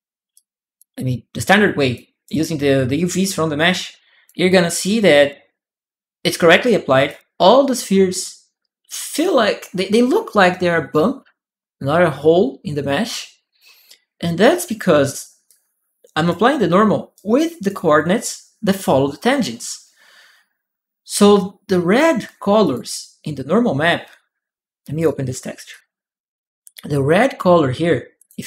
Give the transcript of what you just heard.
the standard way, using the UVs from the mesh, you're gonna see that it's correctly applied. All the spheres feel like they look like they're a bump, not a hole in the mesh, and that's because I'm applying the normal with the coordinates that follow the tangents. So the red colors in the normal map, let me open this texture. The red color here, if